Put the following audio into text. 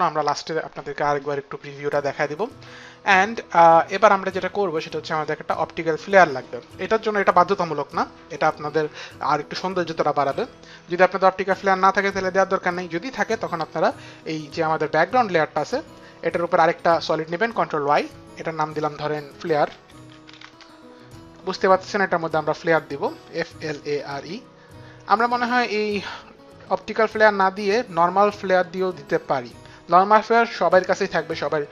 আমরা লাস্টে আপনাদেরকে আরেকবার একটু প্রিভিউটা দেখায় দিব। অ্যান্ড এবার আমরা যেটা করবো সেটা হচ্ছে আমাদের একটা অপটিক্যাল ফ্লেয়ার লাগবে। এটার জন্য এটা বাধ্যতামূলক না, এটা আপনাদের আর একটু সৌন্দর্যতা বাড়াবে। যদি আপনাদের অপটিক্যাল ফ্লেয়ার না থাকে তাহলে দেওয়ার দরকার নেই, যদি থাকে তখন আপনারা এই যে আমাদের ব্যাকগ্রাউন্ড লেয়ারটা আছে এটার উপর আরেকটা সলিড নেবেন, কন্ট্রোল ওয়াই, এটার নাম দিলাম ধরেন ফ্লেয়ার। বুঝতে পারছেন এটার মধ্যে আমরা ফ্লেয়ার দিব, FLARE। আমরা মনে হয় এই অপটিক্যাল ফ্লেয়ার না দিয়ে নর্মাল ফ্লেয়ার দিয়েও দিতে পারি। নর্মাল ফ্লেয়ার সবার কাছেই থাকবে, সবার